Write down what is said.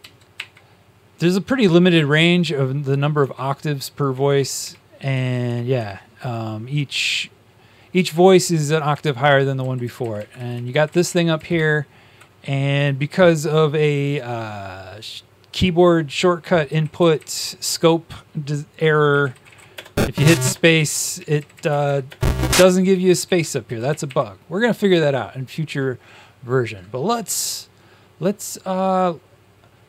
There's a pretty limited range of the number of octaves per voice, and yeah, each voice is an octave higher than the one before it. And you got this thing up here, and because of a keyboard shortcut input scope error, if you hit space, it doesn't give you a space up here. That's a bug. We're gonna figure that out in future version. But let's